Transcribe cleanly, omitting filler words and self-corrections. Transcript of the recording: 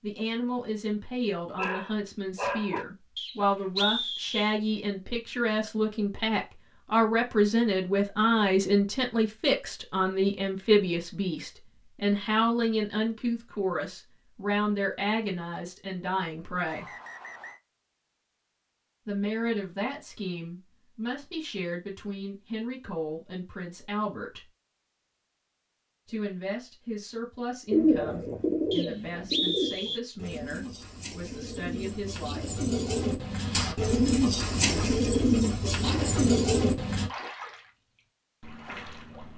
the animal is impaled on the huntsman's spear, while the rough, shaggy, and picturesque-looking pack are represented with eyes intently fixed on the amphibious beast, and howling in uncouth chorus round their agonized and dying prey. The merit of that scheme must be shared between Henry Cole and Prince Albert. To invest his surplus income in the best and safest manner was the study of his life.